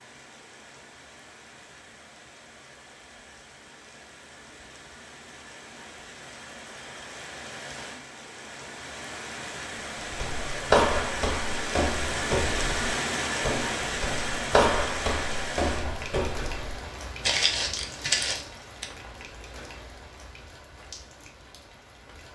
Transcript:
(no speech)